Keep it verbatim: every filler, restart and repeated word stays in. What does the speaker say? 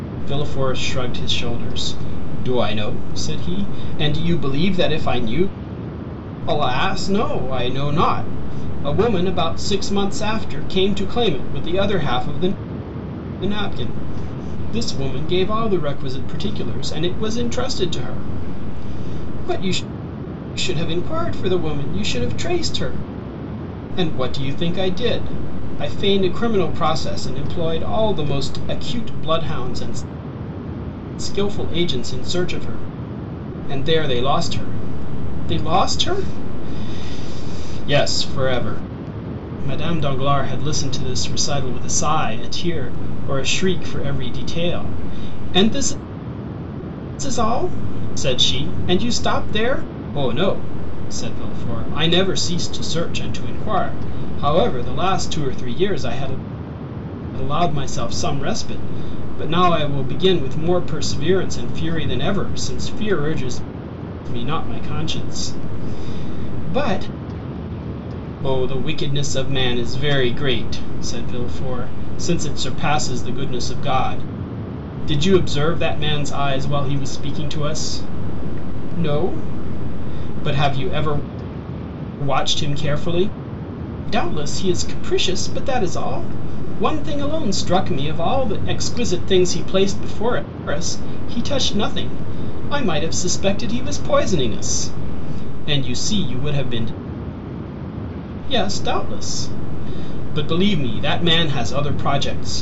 Villefort shrugged his shoulders. "Do I know?" said he. "And do you believe that if I knew?" "Alas, no, I know not. A woman about six months after came to claim it with the other half of the, the napkin. This woman gave all the requisite particulars, and it was entrusted to her." "But you sh should have inquired for the woman. You should have traced her." "And what do you think I did? I feigned a criminal process and employed all the most acute bloodhounds and skillful agents in search of her. And there they lost her." "They lost her?" "Yes, forever." Madame Danglars had listened to this recital with a sigh, a tear, or a shriek for every detail. "And this, this is all?" said she. "And you stopped there?" "Oh, no," said Villefort. "I never ceased to search and to inquire. However, the last two or three years I had allowed myself some respite, but now I will begin with more perseverance and fury than ever, since fear urges me, not my conscience." "But—" "Oh, the wickedness of man is very great," said Villefort, "since it surpasses the goodness of God. Did you observe that man's eyes while he was speaking to us?" "No." "But have you ever watched him carefully?" "Doubtless he is capricious, but that is all. One thing alone struck me. Of all the exquisite things he placed before us, he touched nothing. I might have suspected he was poisoning us." "And you see you would have been—" "Yes, doubtless. But believe me, that man has other projects.